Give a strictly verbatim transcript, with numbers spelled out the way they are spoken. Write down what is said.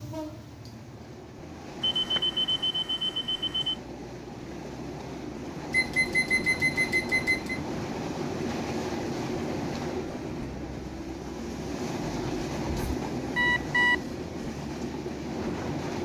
(no speech)